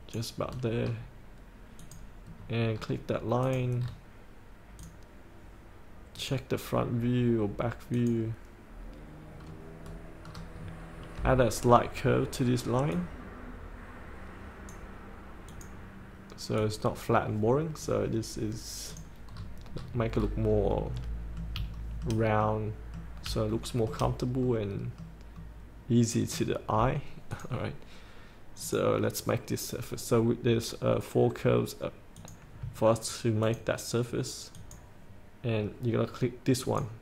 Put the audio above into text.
just about there, and click that line. Check the front view or back view. Add a slight curve to this line, so it's not flat and boring. So this is make it look more round, so it looks more comfortable and easy to the eye. Alright, so let's make this surface. So there's 4 curves for us to make that surface, and you're gonna click this one